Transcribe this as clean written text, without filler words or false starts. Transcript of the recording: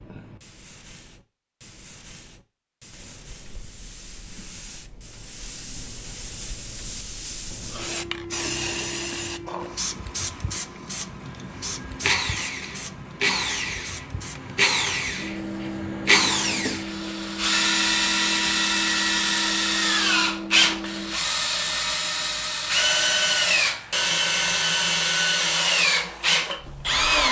(no speech)